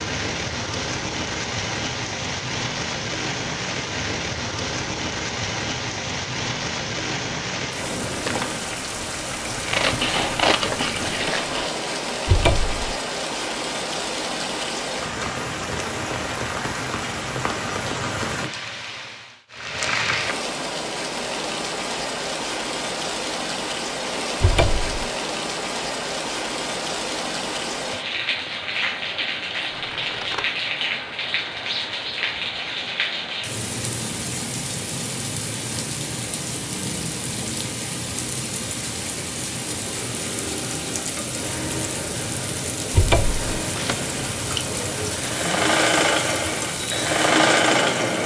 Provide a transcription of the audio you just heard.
(no speech)